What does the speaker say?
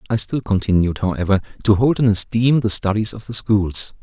I still continued, however, to hold in esteem the studies of the schools.